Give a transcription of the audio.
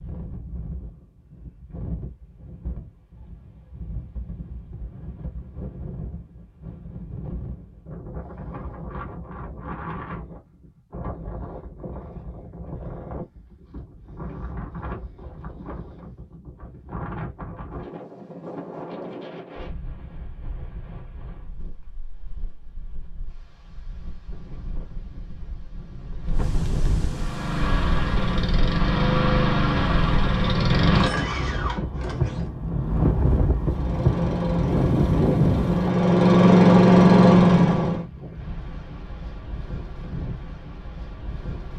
(no speech)